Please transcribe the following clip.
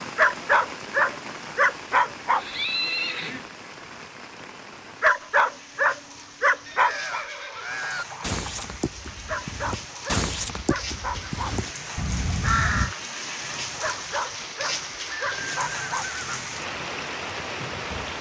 (no speech)